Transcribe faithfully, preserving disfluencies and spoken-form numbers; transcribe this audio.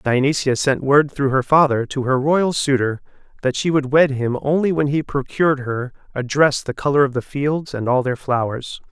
Dionysia sent word through her father to her royal suitor that she would wed him only when he procured her a dress the color of the fields and all their flowers.